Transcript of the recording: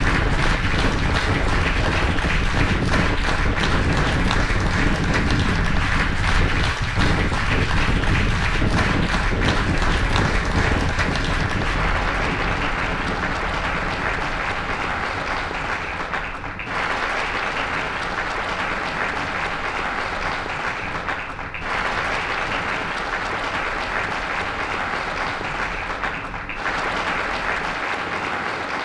(no speech)